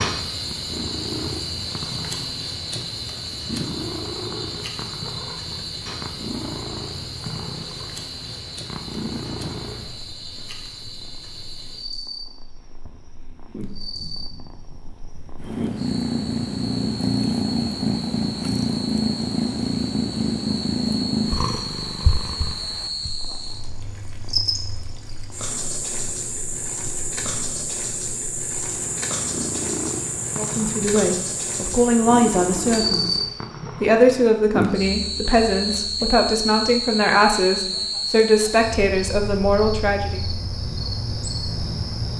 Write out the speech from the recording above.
Through the way, of calling Liza the servants. The other two of the company, the peasants, without dismounting from their asses, served as spectators of the mortal tragedy.